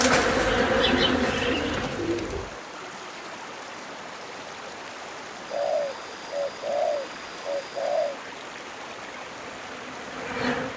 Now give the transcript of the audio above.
(no speech)